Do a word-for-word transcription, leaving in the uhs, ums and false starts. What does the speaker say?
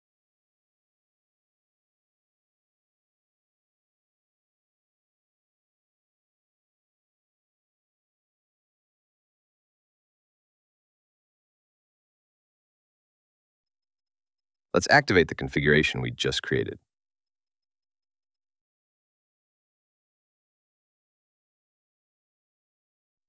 Let's activate the configuration we just created.